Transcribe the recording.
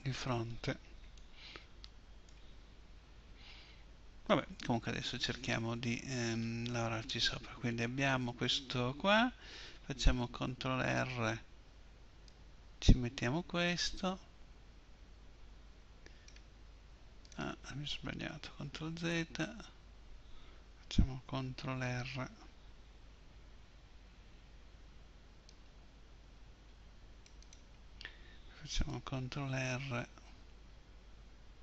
il fronte. Vabbè, comunque adesso cerchiamo di lavorarci sopra. Quindi abbiamo questo qua, facciamo CTRL R, ci mettiamo questo. Mi sono sbagliato, CTRL Z, facciamo CTRL R. Facciamo CTRL R.